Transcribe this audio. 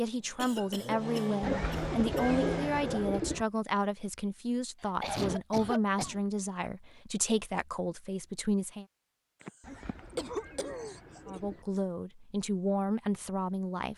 yet he trembled in every limb, and the only clear idea that struggled out of his confused thoughts was an overmastering desire to take that cold face between his hands. Glowed into warm and throbbing life.